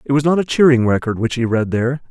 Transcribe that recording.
It was not a cheering record which he read there,